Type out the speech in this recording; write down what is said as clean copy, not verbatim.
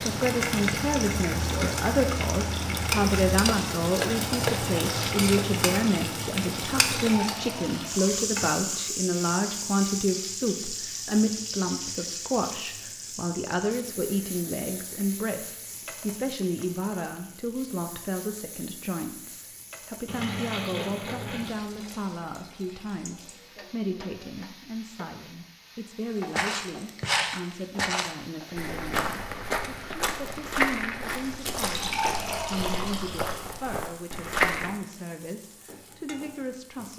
Predatum targetness, or other called Pabreramaco, is the place in which a bare nest and a tough string of chicken floated about in a large quantity of soup amidst lumps of squash, while the others were eating legs and breasts, especially Ibarra, to whose lot fell the second joints. Capitan Tiago walked up and down the sala a few times, meditating and sighing. "It's very likely," answered Ibarra in a friendly manner. "But this moment brings a party, from the magic fur which has done long service to the vigorous truss